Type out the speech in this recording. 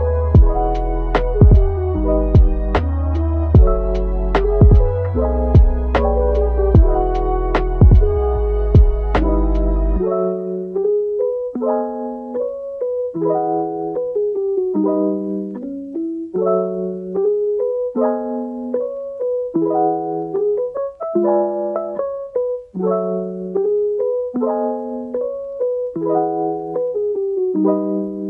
(no speech)